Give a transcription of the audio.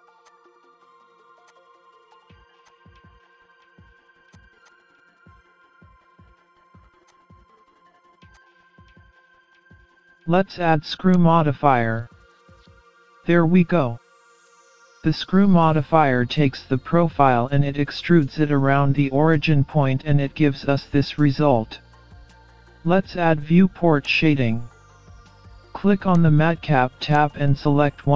Let's add screw modifier. There we go. The screw modifier takes the profile and it extrudes it around the origin point and it gives us this result. Let's add viewport shading. Click on the Matcap tab and select